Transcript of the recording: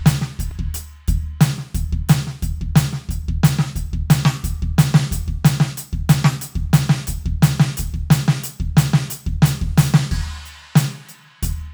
(no speech)